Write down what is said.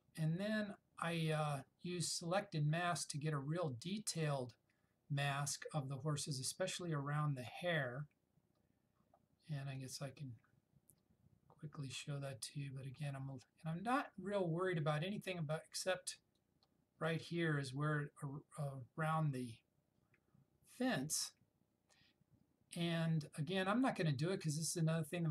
And then I use selected mask to get a real detailed mask of the horses, especially around the hair. And I guess I can quickly show that to you, but again, I'm not real worried about anything except right here is where around the fence. And again, I'm not going to do it because this is another thing